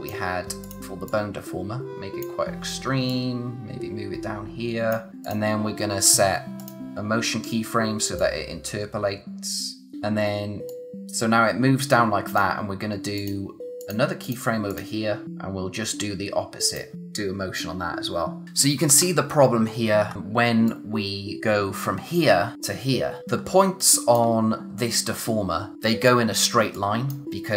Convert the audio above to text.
we had for the bone deformer, make it quite extreme, maybe move it down here. And then we're gonna set a motion keyframe so that it interpolates. And then, so now it moves down like that, and we're gonna do another keyframe over here, and we'll just do the opposite, do a motion on that as well. So you can see the problem here when we go from here to here. The points on this deformer, they go in a straight line because